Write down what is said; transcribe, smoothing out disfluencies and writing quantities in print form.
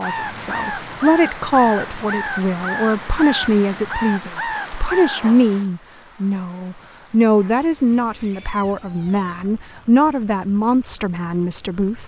calls it so. Let it call it what it will, or punish me as it pleases. Punish me? No, that is not in the power of man, not of that monster man, Mr. Booth.